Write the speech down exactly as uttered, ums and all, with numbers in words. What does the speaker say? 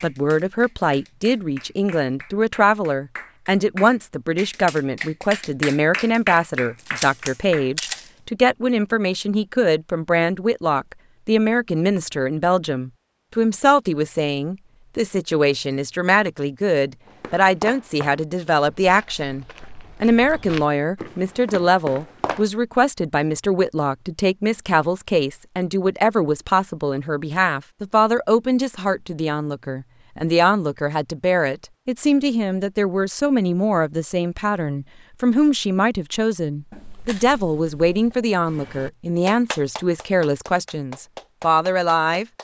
But word of her plight did reach England through a traveler, and at once the British government requested the American ambassador, Doctor Page, to get what information he could from Brand Whitlock, the American minister in Belgium. To himself he was saying, "This situation is dramatically good, but I don't see how to develop the action." An American lawyer, Mister DeLevel, was requested by Mister Whitlock to take Miss Cavell's case and do whatever was possible in her behalf. The father opened his heart to the onlooker, and the onlooker had to bear it. It seemed to him that there were so many more of the same pattern, from whom she might have chosen. The devil was waiting for the onlooker in the answers to his careless questions. "Father alive?"